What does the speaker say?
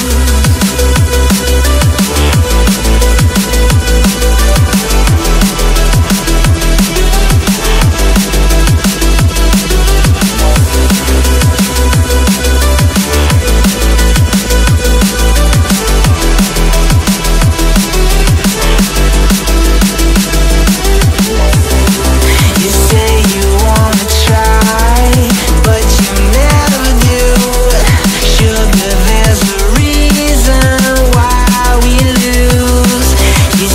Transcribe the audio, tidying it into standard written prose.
(no speech)